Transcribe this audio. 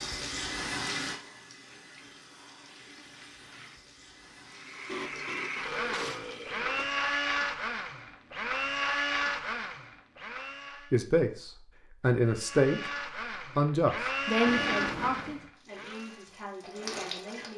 is base, and in a state unjust. Then he is parted, and Eve is carried away by the night.